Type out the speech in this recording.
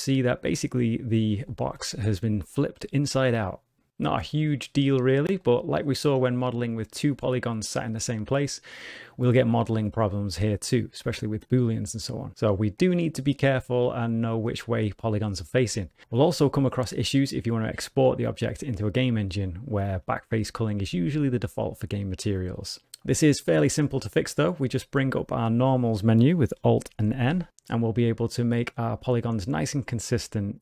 see that basically the box has been flipped inside out. Not a huge deal really, but like we saw when modeling with 2 polygons sat in the same place, we'll get modeling problems here too, especially with booleans and so on. So we do need to be careful and know which way polygons are facing. We'll also come across issues if you want to export the object into a game engine, where backface culling is usually the default for game materials. This is fairly simple to fix though. We just bring up our normals menu with Alt and N, and we'll be able to make our polygons nice and consistent